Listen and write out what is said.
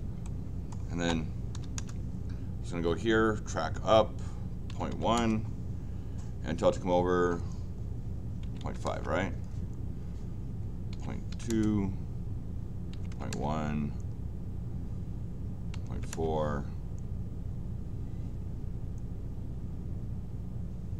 And then I'm just gonna go here, track up, 0.1, and tell it to come over 0.5, right? 0.2, 0.1, 0.4,